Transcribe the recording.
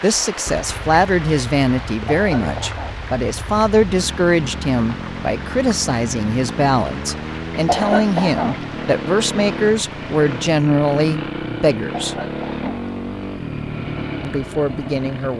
This success flattered his vanity very much, but his father discouraged him by criticizing his ballads and telling him that verse makers were generally beggars. Before beginning her